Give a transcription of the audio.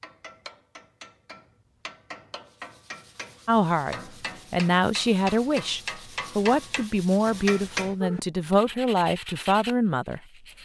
How hard. And now she had her wish. For what could be more beautiful than to devote her life to father and mother?